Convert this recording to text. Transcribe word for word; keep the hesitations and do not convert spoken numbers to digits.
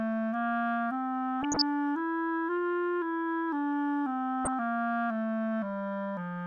(no speech)